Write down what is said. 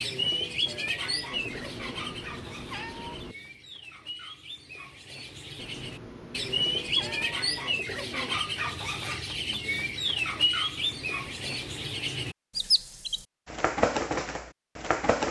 (no speech)